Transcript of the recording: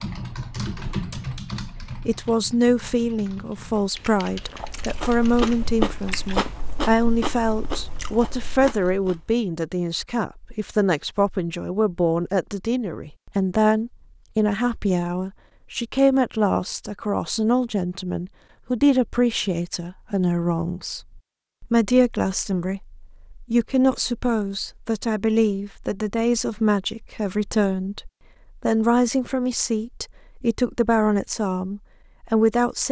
It was no feeling of false pride that for a moment influenced me. I only felt what a feather it would be in the Dean's cap if the next Popenjoy were born at the deanery. And then, in a happy hour, she came at last across an old gentleman who did appreciate her and her wrongs. My dear Glastonbury, you cannot suppose that I believe that the days of magic have returned. Then rising from his seat, he took the baronet's arm, and without